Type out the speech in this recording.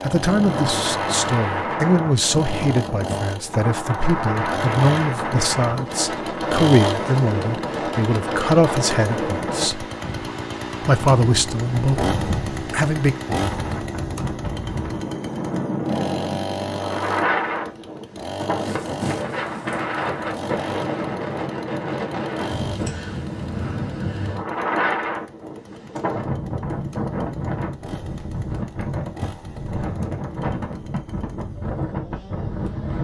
At the time of this story, England was so hated by France that if the people had known of Assad's career in London, they would have cut off his head at once. My father was still in the boat, having big...